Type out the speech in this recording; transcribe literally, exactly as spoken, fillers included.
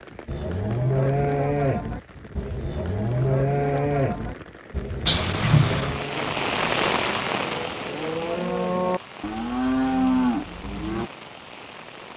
(no speech)